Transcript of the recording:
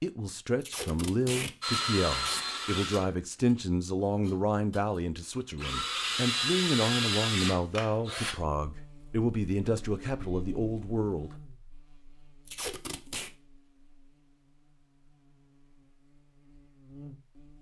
It will stretch from Lille to Kiel. It will drive extensions along the Rhine Valley into Switzerland and fling it on along the Moldau to Prague. It will be the industrial capital of the old world.